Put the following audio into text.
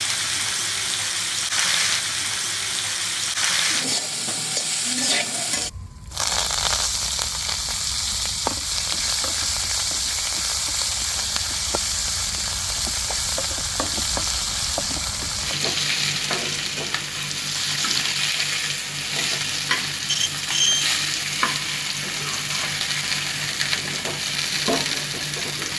(no speech)